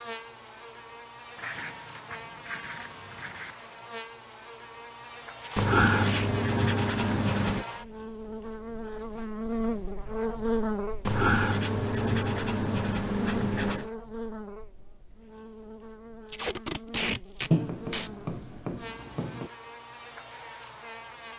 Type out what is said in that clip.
(no speech)